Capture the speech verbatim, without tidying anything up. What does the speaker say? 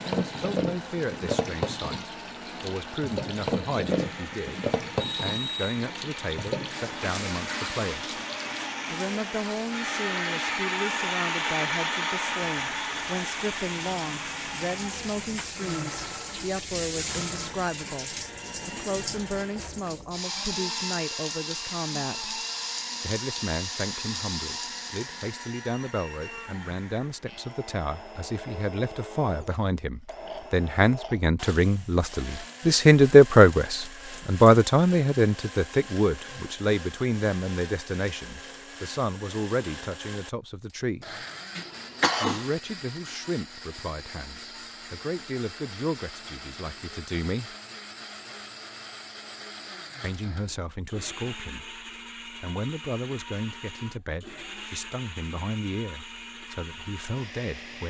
felt no fear at this strange sight, or was prudent enough to hide it if he did, and, going up to the table, sat down amongst the players. The rim of the hole in the ceiling was speedily surrounded by heads of the slain, whence dripping long, red and smoking streams. The uproar was indescribable. A close and burning smoke almost produced night over this combat. The headless man thanked him humbly, slid hastily down the bell rope, and ran down the steps of the tower as if he had left a fire behind him. Then hands began to ring lustily. This hindered their progress, and by the time they had entered the thick wood which lay between them and their destination, the sun was already touching the tops of the trees. "You wretched little shrimp," replied Hans. "A great deal of good your gratitude is likely to do me." Changing herself into a scorpion, and when the brother was going to get into bed, she stung him behind the ear, so that he fell dead where